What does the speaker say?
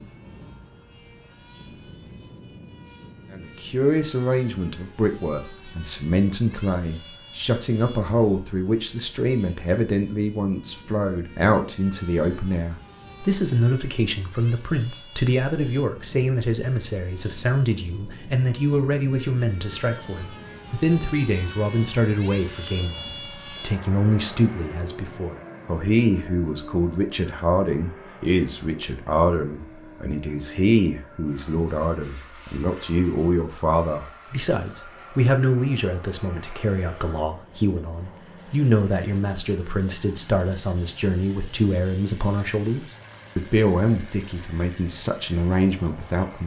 and a curious arrangement of brickwork and cement and clay, shutting up a hole through which the stream had evidently once flowed out into the open air. This is a notification from the prince to the abbot of York, saying that his emissaries have sounded you and that you are ready with your men to strike for him. Within 3 days Robin started away for Gamewell, taking only Stuteley as before. For he who was called Richard Harding is Richard Arden, and it is he who is Lord Arden, and not you or your father. Besides, we have no leisure at this moment to carry out the law, he went on. You know that your master the prince did start us on this journey with 2 errands upon our shoulders. With Bill and with Dickie for making such an arrangement without